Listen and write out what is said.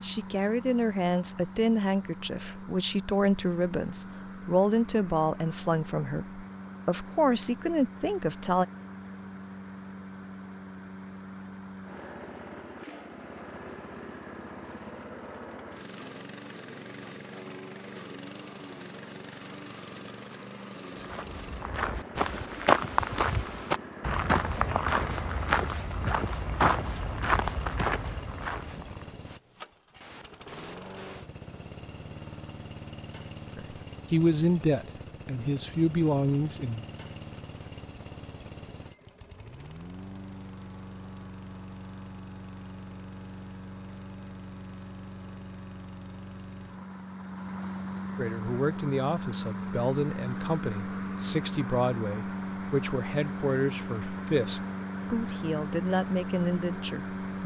She carried in her hands a thin handkerchief, which she tore into ribbons, rolled into a ball, and flung from her. Of course, he couldn't think of telling He was in debt, and his few belongings in who worked in the office of Belden and Company, 60 Broadway, which were headquarters for Fisk. Boot Heel did not make an indenture.